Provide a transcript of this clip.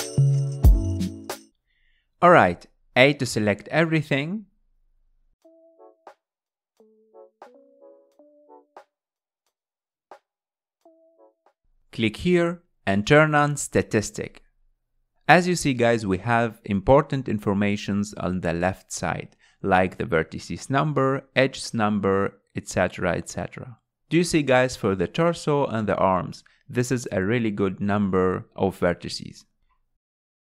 Alright, A to select everything. Click here and turn on Statistic. As you see guys, we have important informations on the left side, like the vertices number, edges number, etc, etc. Do you see guys, for the torso and the arms, this is a really good number of vertices.